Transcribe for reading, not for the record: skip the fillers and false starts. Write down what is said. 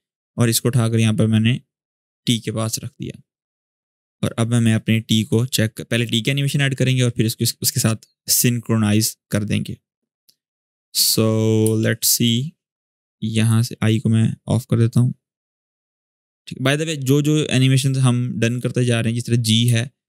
और इसको उठाकर यहाँ पर मैंने टी के पास रख दिया। और अब मैं अपने टी को चेक, पहले टी की एनिमेशन ऐड करेंगे और फिर इसको उसके साथ सिंक्रोनाइज कर देंगे। सो लेट्स सी, यहाँ से आई को मैं ऑफ कर देता हूँ। ठीक, बाय द वे जो एनिमेशन हम डन करते जा रहे हैं, जिस तरह जी है